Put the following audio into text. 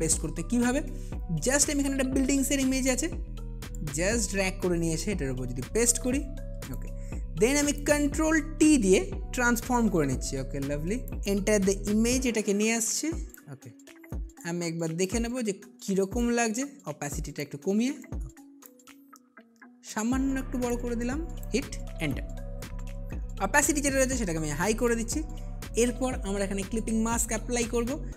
Paste করতে কীভাবে, just আমি এখানে একটা বিল্ডিংসের ইমেজ আছে, জাস্ট ড্র্যাগ করে নিয়ে এসে এটার উপর যদি পেস্ট করি, ওকে, দেন আমি কন্ট্রোল টি দিয়ে ট্রান্সফর্ম করে নিচ্ছি। ওকে, লাভলি, এন্টার দ্য ইমেজ, এটাকে নিয়ে আসছি। ওকে, আমি একবার দেখে নেব যে কীরকম লাগছে, অপাসিটিটা একটু কমিয়ে সামান্য একটু বড় করে দিলাম, হিট এন্টার। অপাসিটি যেটা রয়েছে সেটাকে আমি হাই করে দিচ্ছি। এরপর আমরা এখানে ক্লিপিং মাস্ক অ্যাপ্লাই করব।